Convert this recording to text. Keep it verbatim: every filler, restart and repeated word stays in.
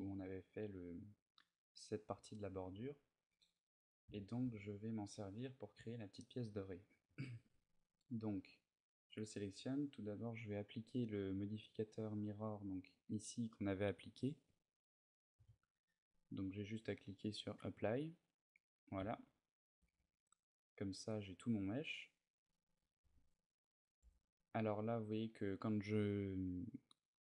où on avait fait le, cette partie de la bordure. Et donc je vais m'en servir pour créer la petite pièce dorée. Donc je le sélectionne, tout d'abord je vais appliquer le modificateur mirror, donc ici qu'on avait appliqué. Donc j'ai juste à cliquer sur Apply, voilà. Comme ça j'ai tout mon mesh. Alors là vous voyez que quand je,